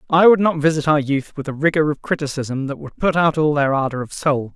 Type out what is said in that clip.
I would not visit our youth with a rigour of criticism that would put out all their ardour of soul.